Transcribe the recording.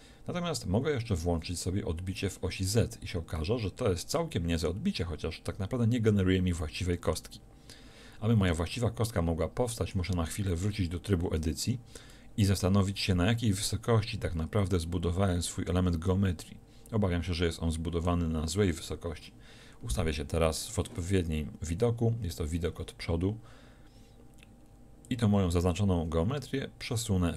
Natomiast mogę jeszcze włączyć sobie odbicie w osi Z i się okaże, że to jest całkiem niezłe odbicie, chociaż tak naprawdę nie generuje mi właściwej kostki. Aby moja właściwa kostka mogła powstać, muszę na chwilę wrócić do trybu edycji i zastanowić się, na jakiej wysokości tak naprawdę zbudowałem swój element geometrii. Obawiam się, że jest on zbudowany na złej wysokości. Ustawię się teraz w odpowiednim widoku, jest to widok od przodu i to moją zaznaczoną geometrię przesunę